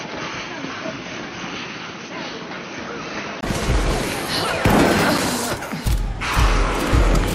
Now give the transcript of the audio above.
(no speech)